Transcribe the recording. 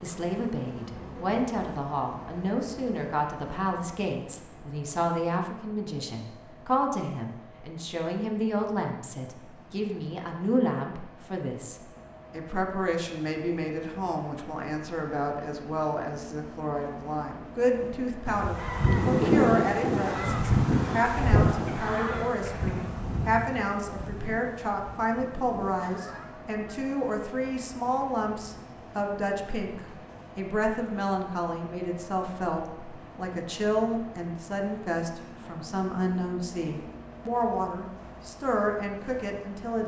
The slave obeyed, went out of the hall, and no sooner got to the palace gates than he saw the African magician, called to him, and showing him the old lamp, said, "Give me a new lamp for this." A preparation may be made at home which will answer about as well as the chloride of lime. Good tooth powder. Procure at a druggist's 1/2 ounce of powdered orris root, 1/2 ounce of prepared chalk finely pulverized, and 2 or 3 small lumps of Dutch pink. A breath of melancholy made itself felt, like a chill and sudden gust from some unknown sea. More water. Stir and cook it until it